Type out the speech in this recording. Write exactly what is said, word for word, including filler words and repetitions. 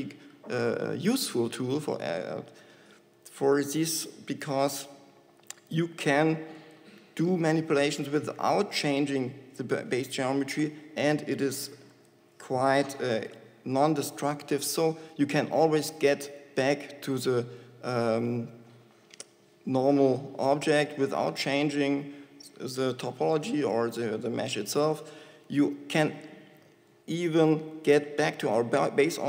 uh, useful tool for uh, for this, because you can do manipulations without changing the base geometry, and it is quite uh, non-destructive, so you can always get back to the um, normal object without changing the topology or the, the mesh itself. You can even get back to our base